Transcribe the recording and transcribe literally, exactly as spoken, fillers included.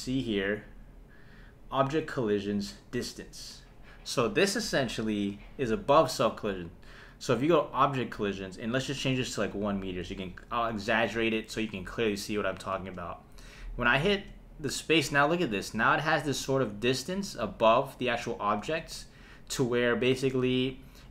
see here, object collisions distance. So this essentially is above self-collision. So if you go to object collisions, and let's just change this to like one meter, so you can, I'll exaggerate it so you can clearly see what I'm talking about. When I hit the space, now look at this. Now it has this sort of distance above the actual objects to where basically